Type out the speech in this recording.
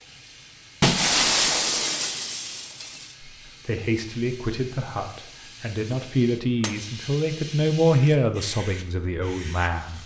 They hastily quitted the hut, and did not feel at ease until they could no more hear the sobbings of the old man.